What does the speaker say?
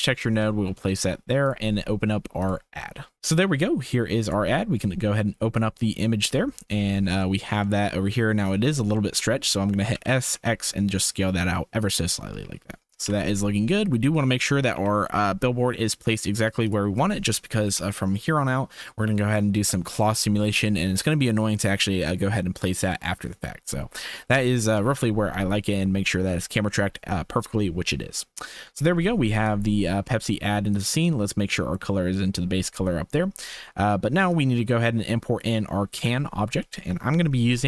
check your node. We'll place that there and open up our ad. So there we go. Here is our ad. We can go ahead and open up the image there, and we have that over here. Now it is a little bit stretched, so I'm going to hit S, X, and just scale that out ever so slightly like that. So that is looking good. We do want to make sure that our billboard is placed exactly where we want it, just because from here on out, we're going to go ahead and do some cloth simulation, and it's going to be annoying to actually go ahead and place that after the fact. So that is roughly where I like it, and make sure that it's camera tracked perfectly, which it is. So there we go. We have the Pepsi ad into the scene. Let's make sure our color is into the base color up there. But now we need to go ahead and import in our can object, and I'm going to be using